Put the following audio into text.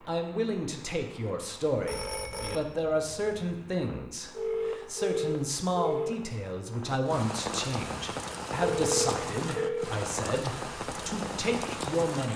I'm willing to take your story, but there are certain things, certain small details which I want to change. I have decided, I said, to take your money.